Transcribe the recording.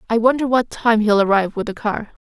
I wonder what time he'll arrive with the car.